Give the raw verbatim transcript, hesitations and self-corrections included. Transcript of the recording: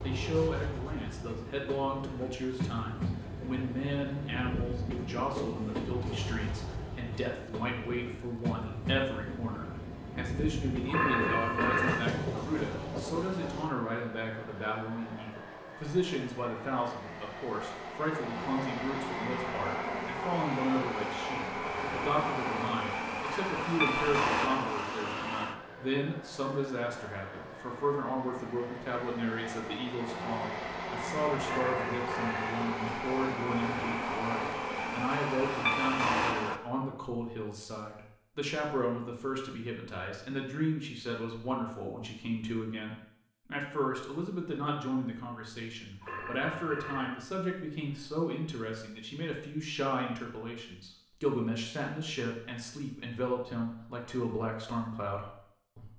They show at a glance those headlong, tumultuous times when men and animals would jostle in the filthy streets, and death might wait for one in every corner. As Vishnu, the Indian god, rides on the back of Garuda, so does Etana ride on the back of the Babylonian eagle. Physicians by the thousand, of course, frightfully clumsy brutes for the most part, and falling down over like sheep. The doctors of the mind, except a few imperative converts there were none. Then some disaster happened, for further onwards the broken tablet narrates that the eagles fallen. I saw their scarred lips on the ground and poured warning deep blood, and I awoke and found my mother on the cold hill's side. The chaperone was the first to be hypnotized, and the dream, she said, was wonderful when she came to again. At first, Elizabeth did not join in the conversation, but after a time, the subject became so interesting that she made a few shy interpolations. Gilgamesh sat in the ship, and sleep enveloped him like to a black storm cloud.